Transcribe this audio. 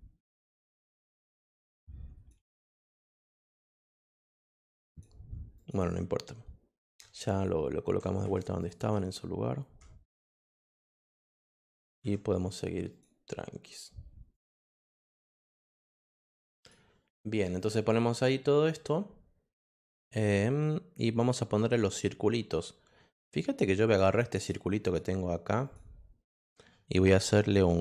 Bueno, no importa. Ya lo colocamos de vuelta donde estaban, en su lugar. Y podemos seguir tranquis. Bien, entonces ponemos ahí todo esto. Y vamos a ponerle los circulitos. Fíjate que yo voy a agarrar este circulito que tengo acá. Y voy a hacerle un